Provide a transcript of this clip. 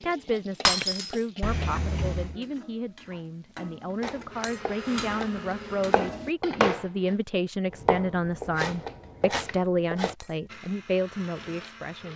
Chad's business venture had proved more profitable than even he had dreamed, and the owners of cars breaking down in the rough road made frequent use of the invitation extended on the sign. Rick steadily on his plate, and he failed to note the expression.